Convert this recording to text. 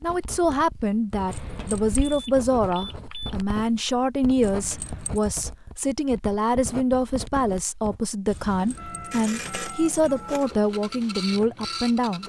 Now it so happened that the Wazir of Basora, a man short in years, was sitting at the lattice window of his palace opposite the Khan, and he saw the porter walking the mule up and down.